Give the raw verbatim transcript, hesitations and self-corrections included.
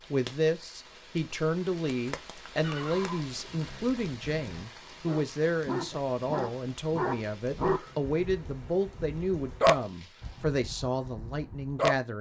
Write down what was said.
With this, he turned to leave, and the ladies, including Jane, who was there and saw it all and told me of it, awaited the bolt they knew would come, for they saw the lightning gathering.